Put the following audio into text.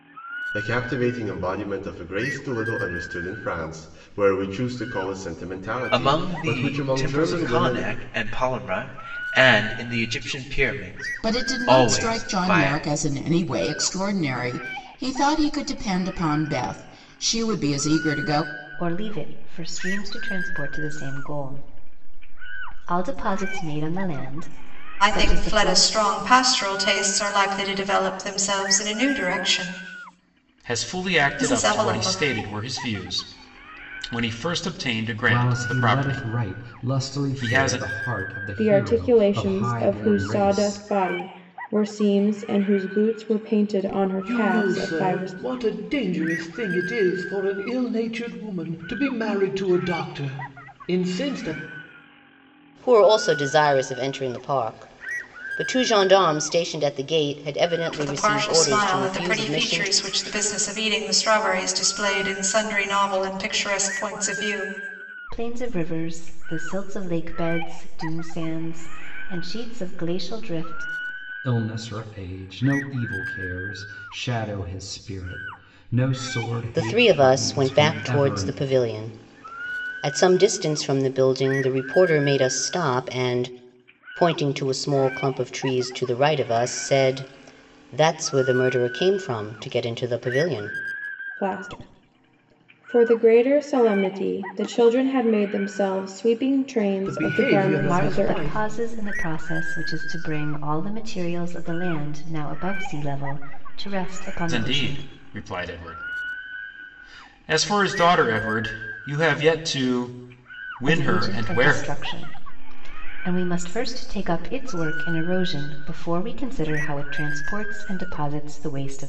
The captivating embodiment of a grace too little understood in France, where we choose to call it sentimentality. Among the temples of Karnak and Palmyra, and in the Egyptian pyramids. But it did not strike John Merrick as in any way extraordinary. He thought he could depend upon Beth. She would be as eager to go or leave it for streams to transport to the same goal. All deposits made on the land. I think Fleda's strong pastoral tastes are likely to develop themselves in a new direction. Has fully acted up to what he stated were his views when he first obtained a grant of the property. He has the heart of the articulations of whose sawdust body were seams and whose boots were painted on her calves of fibers. What a dangerous thing it is for an ill-natured woman to be married to a doctor, incensed at who were also desirous of entering the park. The 2 gendarmes stationed at the gate had evidently received orders to refuse the pretty features which the business of eating the strawberries displayed in sundry novel and picturesque points of view. Plains of rivers, the silts of lake beds, dune sands, and sheets of glacial drift. Illness or age, no evil cares, shadow his spirit, no sword. The 3 of us went back towards the pavilion. At some distance from the building, the reporter made us stop and, pointing to a small clump of trees to the right of us, said, "That's where the murderer came from to get into the pavilion." Plaster. For the greater solemnity, the children had made themselves sweeping trains of the garments of their pauses in the process which is to bring all the materials of the land now above sea level to rest upon the ocean. Indeed, replied Edward. As for his daughter, Edward, you have yet to win her and wear her. And we must first take up its work in erosion before we consider how it transports and deposits the waste of